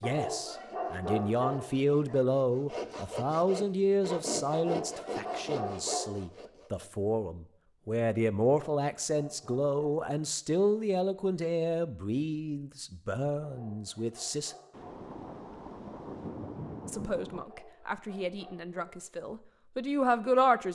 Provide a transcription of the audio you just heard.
Yes, and in yon field below, 1,000 years of silenced factions sleep. The Forum, where the immortal accents glow, and still the eloquent air breathes, burns with supposed monk, after he had eaten and drunk his fill. But you have good archers